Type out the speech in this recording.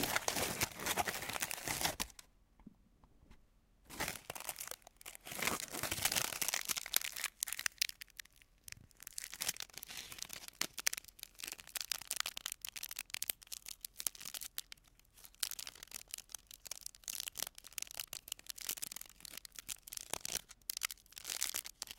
(no speech)